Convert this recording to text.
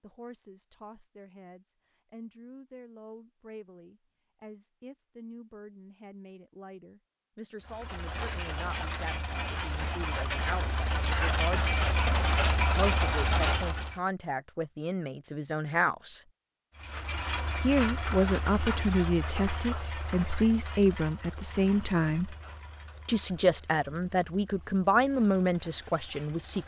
The horses tossed their heads and drew their load bravely, as if the new burden had made it lighter. Mr. Salton would certainly not be satisfied with being included as an outsider of the guard system, most of which had points of contact with the inmates of his own house. Here was an opportunity to test it and please Abram at the same time. To suggest, Adam, that we could combine the momentous question with secret